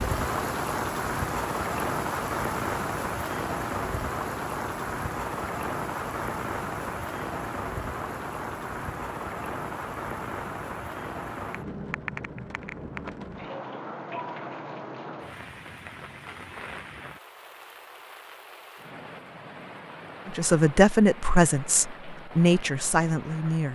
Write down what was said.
Just of a definite presence, nature silently near.